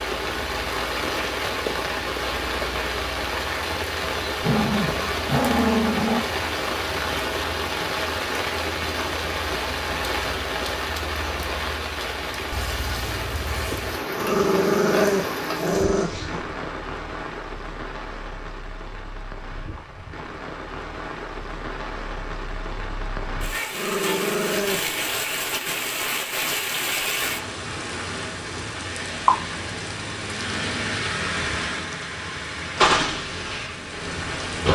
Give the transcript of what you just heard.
(no speech)